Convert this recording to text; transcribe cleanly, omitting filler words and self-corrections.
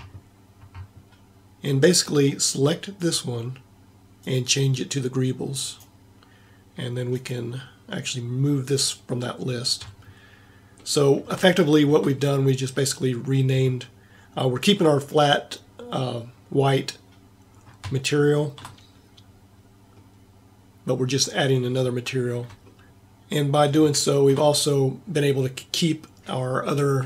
and basically select this one and change it to the greebles. And then we can actually move this from that list. So effectively what we've done, we just basically renamed, we're keeping our flat white material, but we're just adding another material. And by doing so, we've also been able to keep our other